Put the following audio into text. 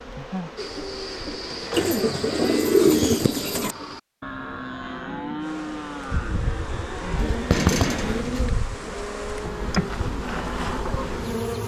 (no speech)